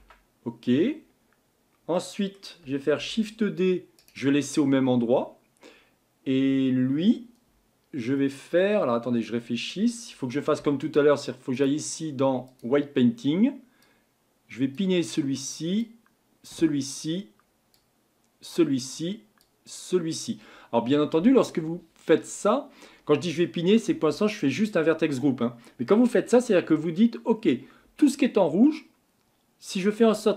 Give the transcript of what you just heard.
OK. Ensuite, je vais faire Shift D, je vais laisser au même endroit. Et lui, je vais faire... Alors attendez, je réfléchisse. Il faut que je fasse comme tout à l'heure, c'est-à-dire qu'il faut que j'aille ici dans White Painting. Je vais piner celui-ci, celui-ci, celui-ci, celui-ci. Alors bien entendu, lorsque vous faites ça, quand je dis je vais piner, c'est que pour l'instant je fais juste un vertex group. Mais quand vous faites ça, c'est-à-dire que vous dites, OK, tout ce qui est en rouge, si je fais en sorte